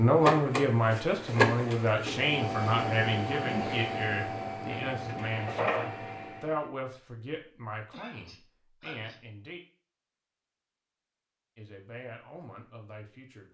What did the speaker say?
No one would give my testimony without shame for not having given it ere the innocent man suffered. Thou wilt forget my claim, and indeed is a bad omen of thy future